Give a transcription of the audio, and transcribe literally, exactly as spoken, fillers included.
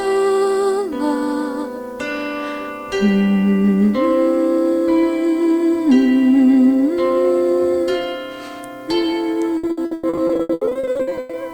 (no speech)